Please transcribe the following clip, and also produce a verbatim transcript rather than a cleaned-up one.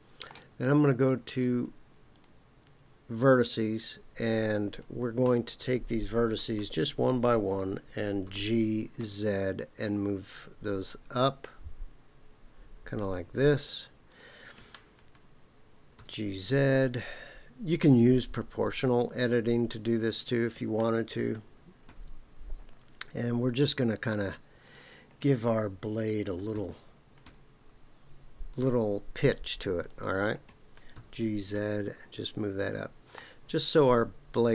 Then I'm going to go to vertices, and we're going to take these vertices just one by one and G, Z, and move those up kind of like this. G Z. You can use proportional editing to do this too if you wanted to. And we're just going to kind of give our blade a little little pitch to it. All right, G Z, just move that up just so our blade